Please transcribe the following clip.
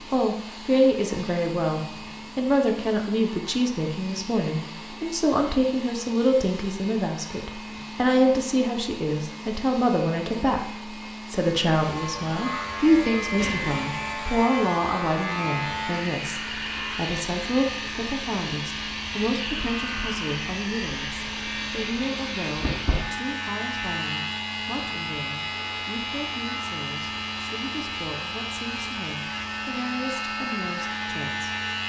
"Oh, Grannie isn't very well, and Mother cannot leave the cheese making this morning, and so I'm taking her some little dainties in my basket, and I am to see how she is, and tell Mother when I get back," said the child with a smile. Few things mystify poor law-abiding man than this, that decisive, the profoundest, the most pretentious puzzler of the universe, revealer of those two high-aspiring, much-enduring, youthful human souls, seeming to sport with what seems to him the merriest and merest chance.